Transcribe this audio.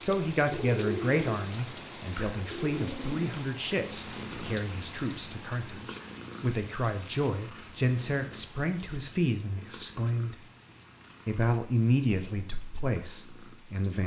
So he got together a great army and built a fleet of 300 ships, carrying his troops to Carthage. With a cry of joy, Genseric sprang to his feet and exclaimed, "A battle immediately took place, and the